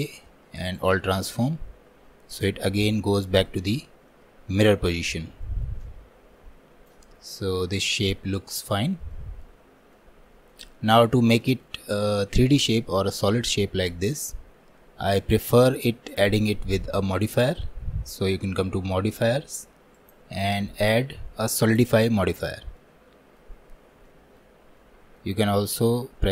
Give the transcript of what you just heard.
and all transform, so it again goes back to the mirror position. So this shape looks fine. Now to make it a 3D shape or a solid shape like this, I prefer adding it with a modifier. So you can come to modifiers and add a solidify modifier. You can also press